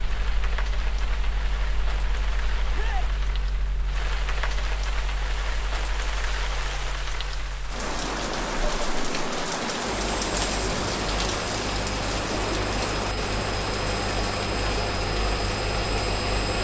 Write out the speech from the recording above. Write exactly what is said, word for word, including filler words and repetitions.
(no speech)